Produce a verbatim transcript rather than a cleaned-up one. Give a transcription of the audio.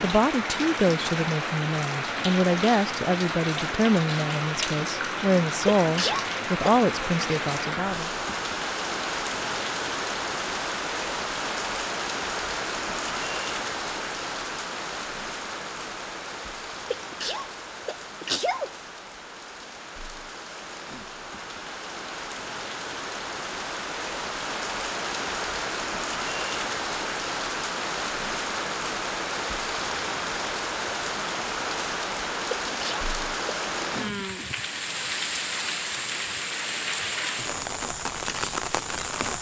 The body, too, goes to the making a man, and what I guess to everybody determining a man in this case, wherein the soul, with all its princely thoughts about it,